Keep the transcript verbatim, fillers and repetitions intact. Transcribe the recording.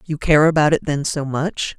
You care about it then so much?